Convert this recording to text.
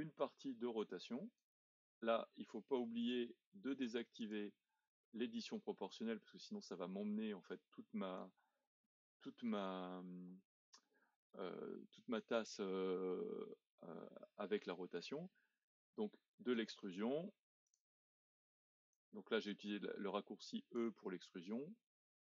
une partie de rotation. Là, il ne faut pas oublier de désactiver l'édition proportionnelle, parce que sinon ça va m'emmener en fait toute ma tasse avec la rotation. Donc de l'extrusion. Donc là j'ai utilisé le raccourci E pour l'extrusion.